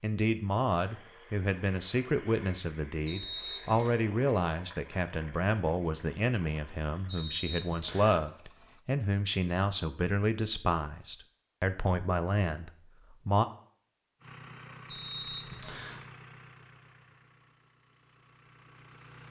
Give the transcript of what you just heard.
Indeed Maud, who had been a secret witness of the deed, already realized that Captain Bramble was the enemy of him whom she had once loved, and whom she now so bitterly despised. Point by land.